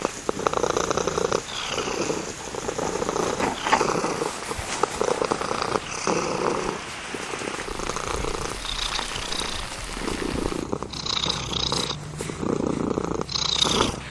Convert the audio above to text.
(no speech)